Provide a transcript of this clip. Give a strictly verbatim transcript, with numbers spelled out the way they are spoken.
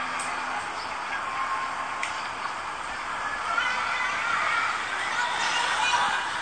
(no speech)